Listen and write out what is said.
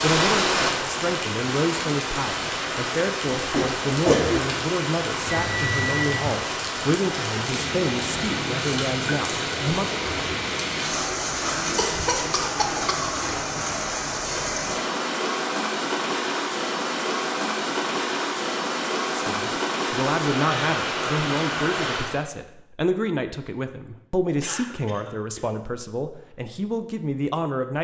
When a little later strengthened and rose from his pallet, and fared forth towards the north, and his widowed mother sat in her lonely hall, waiting for him whose fame is steeped in every man's mouth, the mother. The lad would not have it, though he longed greatly to possess it, and the Green Knight took it with him. "Told me to seek King Arthur," responded Perceval, "and he will give me the honour of knighthood."